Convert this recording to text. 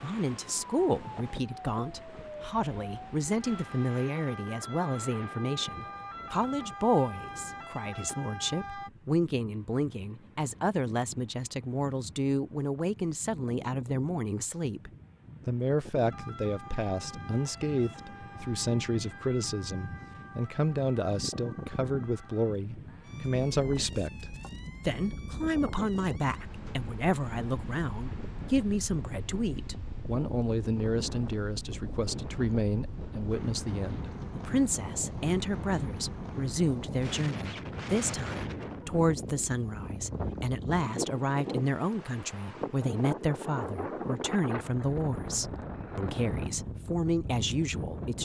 "Gone into school," repeated Gaunt, haughtily, resenting the familiarity as well as the information. "College boys," cried his lordship, winking and blinking, as other less majestic mortals do when awakened suddenly out of their morning sleep. The mere fact that they have passed unscathed through centuries of criticism and come down to us still covered with glory commands our respect. "Then climb upon my back, and whenever I look round, give me some bread to eat." One only, the nearest and dearest, is requested to remain and witness the end. The princess and her brothers resumed their journey, this time towards the sunrise, and at last arrived in their own country, where they met their father, returning from the wars. And Carries, forming as usual its